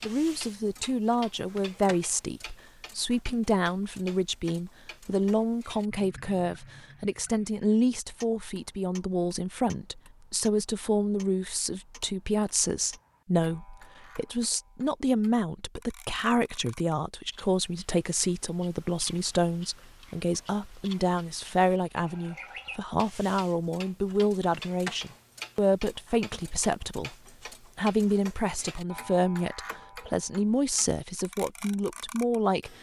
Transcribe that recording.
The roofs of the two larger were very steep, sweeping down from the ridge beam with a long concave curve and extending at least 4 feet beyond the walls in front, so as to form the roofs of 2 piazzas. No, it was not the amount but the character of the art which caused me to take a seat on one of the blossomy stones and gaze up and down this fairy-like avenue for half an hour or more in bewildered admiration, were but faintly perceptible, having been impressed upon the firm yet pleasantly moist surface of what looked more like